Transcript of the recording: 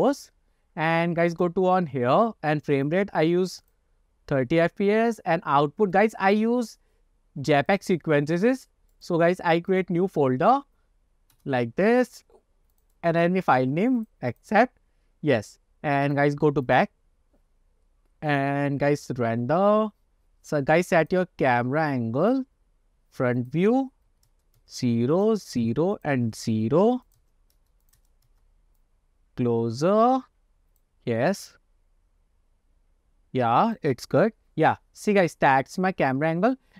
and guys go to on here and frame rate I use 30 FPS and output guys I use JPEG sequences. So guys I create new folder like this and then the file name accept yes, and guys go to back and guys render. So guys set your camera angle, front view 0, 0 and 0, closer, yes, yeah, it's good. Yeah, see guys, that's my camera angle